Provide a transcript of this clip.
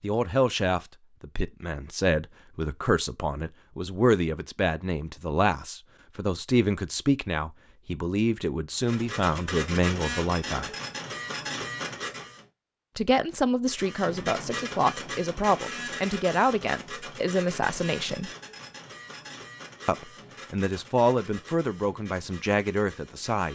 The old hell shaft, the pitman said, with a curse upon it, was worthy of its bad name to the last, for though Stephen could speak now, he believed it would soon be found to have mangled the life out. To get in some of the streetcars about 6 o'clock is a problem, and to get out again is an assassination. And that his fall had been further broken by some jagged earth at the side.